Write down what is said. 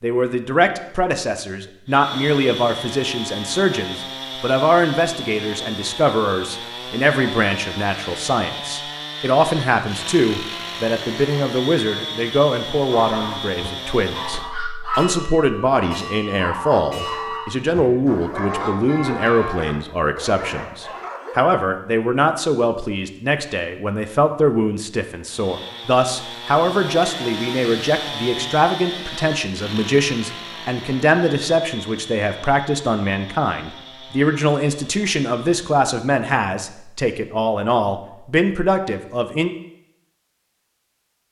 They were the direct predecessors, not merely of our physicians and surgeons, but of our investigators and discoverers in every branch of natural science. It often happens, too, that at the bidding of the wizard, they go and pour water on the graves of twins. Unsupported bodies in air fall is a general rule to which balloons and aeroplanes are exceptions. However, they were not so well pleased next day when they felt their wounds stiff and sore. Thus, however justly we may reject the extravagant pretensions of magicians and condemn the deceptions which they have practiced on mankind, the original institution of this class of men has, take it all in all, been productive of